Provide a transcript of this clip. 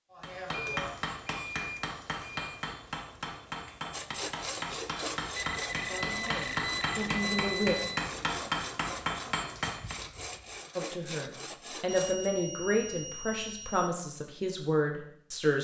A hammer block. Just use a little bit. Spoke to her, and of the many great and precious promises of His word, Sirs.